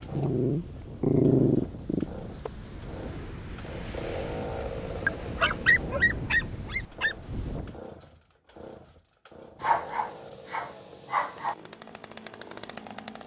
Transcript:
(no speech)